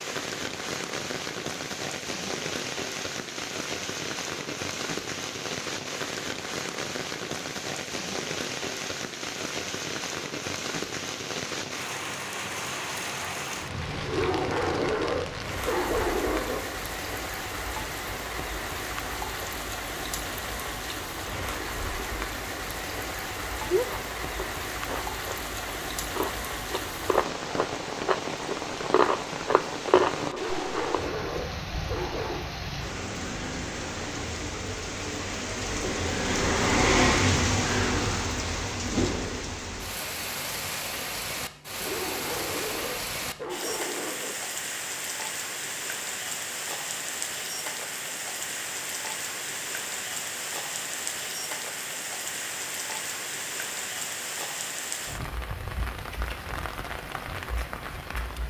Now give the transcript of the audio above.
(no speech)